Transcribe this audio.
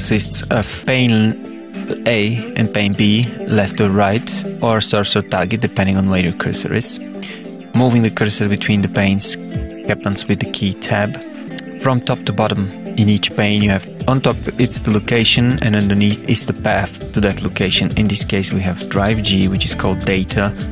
consists of pane A and pane B, left or right, or source or target, depending on where your cursor is. Moving the cursor between the panes happens with the key Tab. From top to bottom in each pane you have, on top it's the location and underneath is the path to that location. In this case we have drive G, which is called data,